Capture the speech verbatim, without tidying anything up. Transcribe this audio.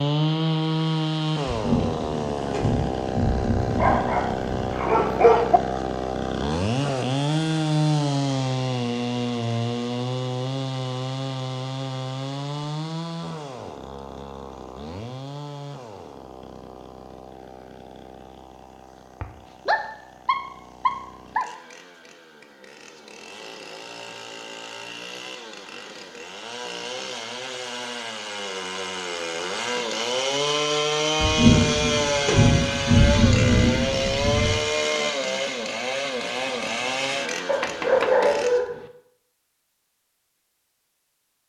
(no speech)